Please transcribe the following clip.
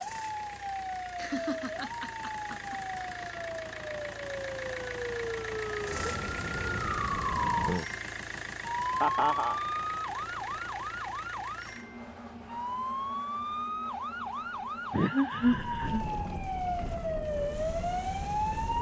(no speech)